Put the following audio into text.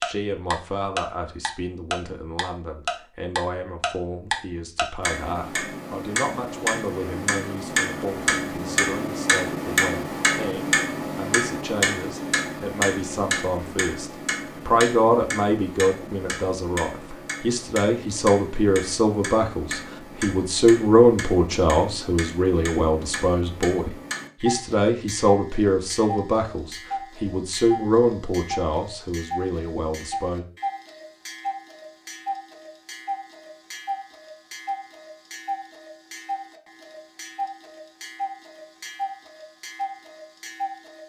She and my father are to spend the winter in London, and I am informed he is to pay her. I do not much wonder with her monies in the Baltic, considering the state of the wind, and, unless it changes, it may be sometime first. Pray God it may be good when it does arrive. Yesterday he sold a pair of silver buckles. He would soon ruin poor Charles, who is really a well-disposed boy. Yesterday he sold a pair of silver buckles. He would soon ruin poor Charles, who is really a well-disposed.